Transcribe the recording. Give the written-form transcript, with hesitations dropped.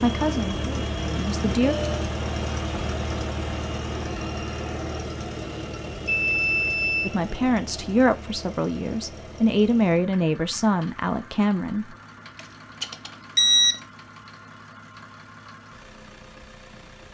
My cousin. It was the deer. With my parents to Europe for several years, and Ada married a neighbor's son, Alec Cameron.